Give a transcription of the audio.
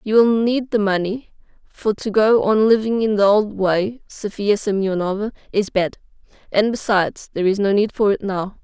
You will need the money, for to go on living in the old way, Sofia Semyonova, is bad. And besides, there is no need for it now.